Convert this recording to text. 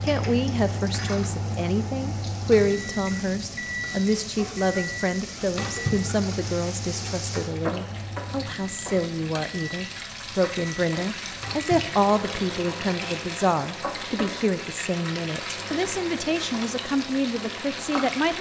"Can't we have first choice of anything?" queried Tom Hurst, a mischief loving friend of Philip's, whom some of the girls distrusted a little. "Oh, how silly you are, Edith!" broke in Brenda. "As if all the people who come to the bazaar could be here at the same minute." "This invitation was accompanied with a curtsey that might